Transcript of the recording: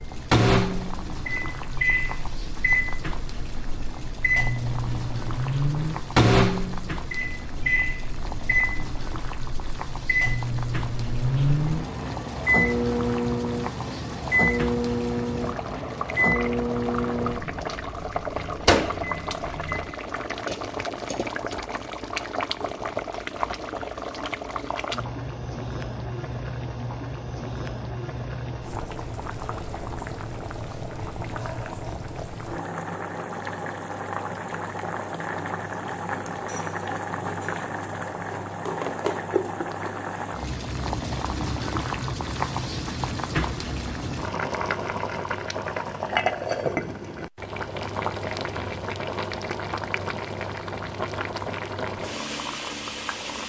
(no speech)